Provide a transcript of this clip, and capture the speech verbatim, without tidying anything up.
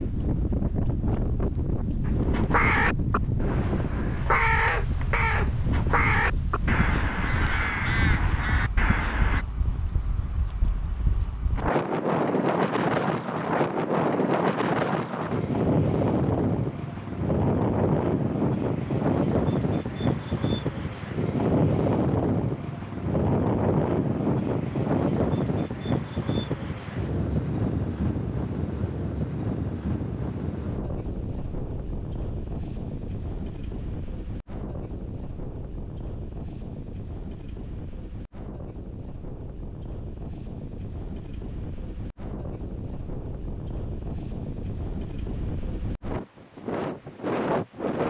(no speech)